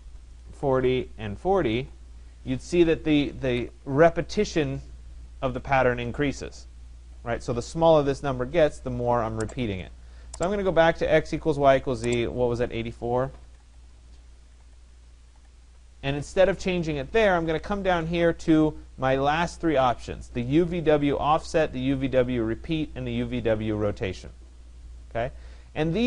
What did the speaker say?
40, and 40, you'd see that the repetition of the pattern increases. Right? So the smaller this number gets, the more I'm repeating it. So I'm going to go back to x equals y equals z. What was that, 84? And instead of changing it there, I'm going to come down here to my last three options, the UVW offset, the UVW repeat, and the UVW rotation. Okay? And these